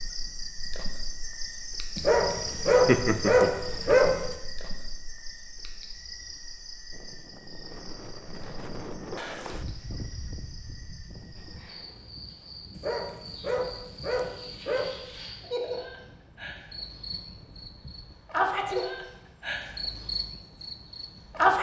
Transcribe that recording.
(no speech)